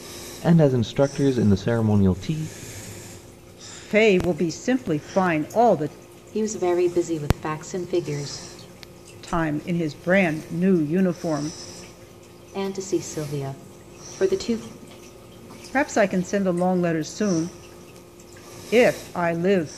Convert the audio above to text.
And as instructors in the ceremonial tea, Faye will be simply fine all the He was very busy with facts and figures. Time in his brand new uniform. And to see Sylvia. For the two. Perhaps I can send a long letter soon. If I live